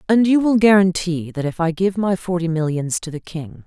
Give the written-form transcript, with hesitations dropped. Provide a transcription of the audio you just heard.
And you will guarantee that if I give my 40 millions to the king,